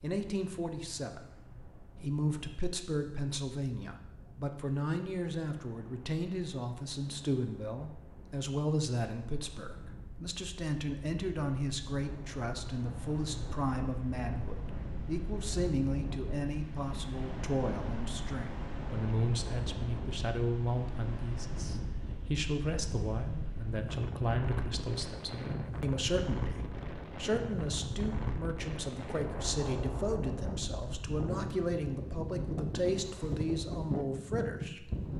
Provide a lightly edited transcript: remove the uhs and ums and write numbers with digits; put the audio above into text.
In 1847, he moved to Pittsburgh, Pennsylvania, but for 9 years afterward retained his office in Steubenville, as well as that in Pittsburgh. Mr. Stanton entered on his great trust in the fullest prime of manhood, equal seemingly to any possible toil and strain. On the moon's edge beneath the shadow of Mount Antises, he shall rest a while, and then shall climb the crystal steps again. He was certainty. Certain astute merchants of the Quaker City devoted themselves to inoculating the public with a taste for these humble fritters.